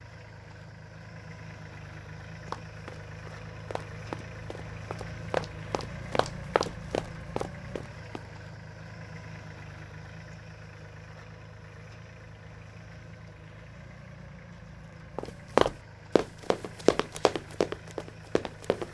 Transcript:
(no speech)